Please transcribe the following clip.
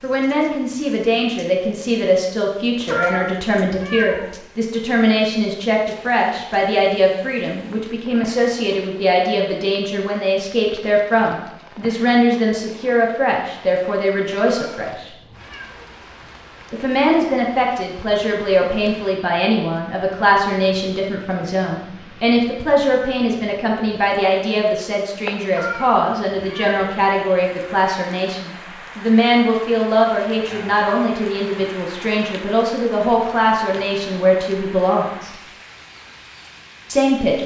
For when men conceive a danger, they conceive it as still future and are determined to fear it. This determination is checked afresh by the idea of freedom, which became associated with the idea of the danger when they escaped therefrom. This renders them secure afresh, therefore they rejoice afresh. If a man has been affected, pleasurably or painfully, by anyone, of a class or nation different from his own, and if the pleasure or pain has been accompanied by the idea of the said stranger as cause, under the general category of the class or nation, the man will feel love or hatred not only to the individual stranger, but also to the whole class or nation whereto he belongs. Same pitch.